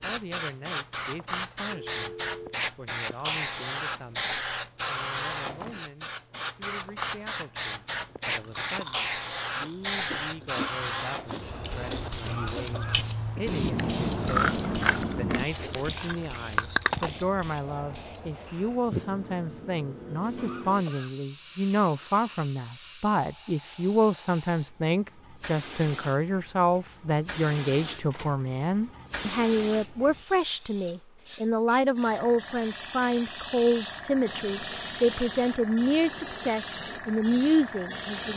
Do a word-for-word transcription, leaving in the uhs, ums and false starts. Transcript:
All the other knights gazed in astonishment, for he had almost gained the summit, and in another moment he would have reached the apple tree. But of a sudden, huge eagle rose up and spread its wings, hitting his face. The knight forced in the eye. Fedora, my love, if you will sometimes think, not despondently, you know, far from that, but if you will sometimes think, just to encourage yourself, that you're engaged to a poor man. Hanging Lip were fresh to me. In the light of my old friend's fine, cold symmetry, they presented near success in the musing as the